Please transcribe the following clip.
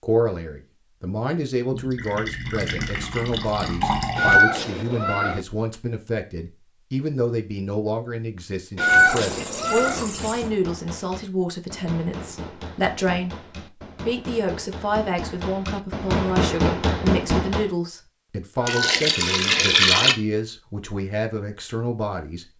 Corollary. The mind is able to regard as present external bodies by which the human body has once been affected, even though they be no longer in existence at present. Boil some fine noodles in salted water for 10 minutes. Let drain. Beat the yolks of 5 eggs with 1 cup of polymerized sugar and mix with the noodles. It follows, secondly, that the ideas which we have of external bodies